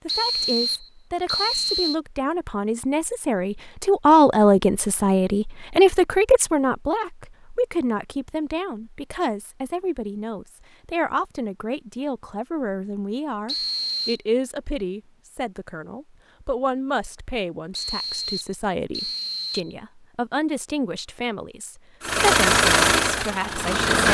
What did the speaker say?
The fact is that a class to be looked down upon is necessary to all elegant society, and if the crickets were not black, we could not keep them down, because, as everybody knows, they are often a great deal cleverer than we are. "It is a pity," said the Colonel, "but one must pay one's tax to society." Virginia, of undistinguished families, perhaps I should say.